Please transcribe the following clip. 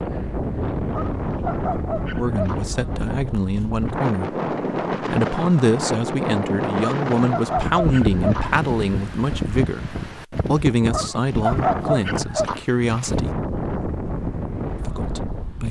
Organ was set diagonally in one corner, and upon this, as we entered, a young woman was pounding and paddling with much vigor, while giving us sidelong glances of curiosity.